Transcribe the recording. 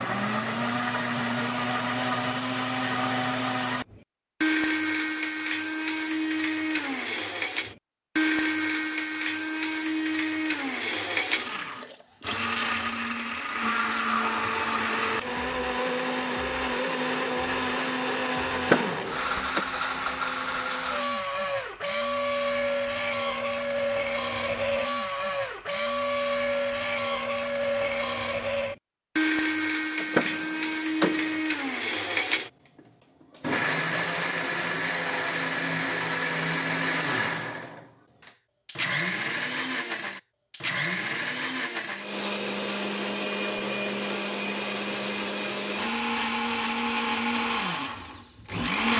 (no speech)